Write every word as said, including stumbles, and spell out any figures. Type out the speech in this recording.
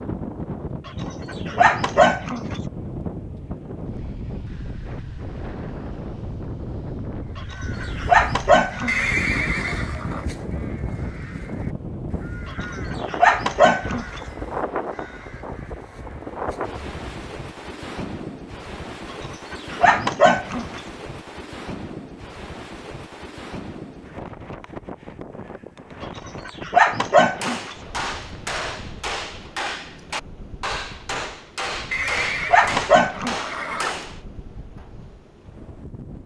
(no speech)